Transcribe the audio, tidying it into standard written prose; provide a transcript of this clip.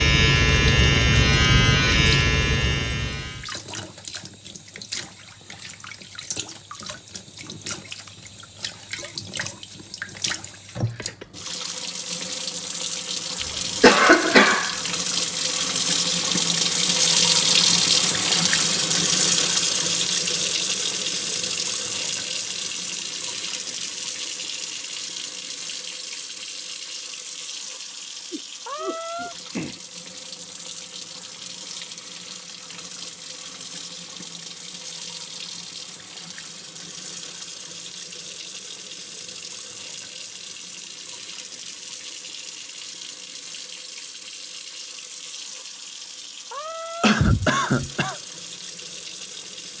(no speech)